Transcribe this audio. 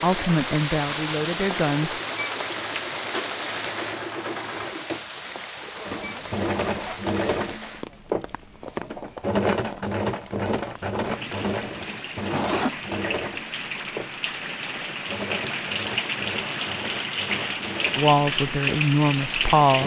Ultimate and Bell reloaded their guns. Walls with their enormous paws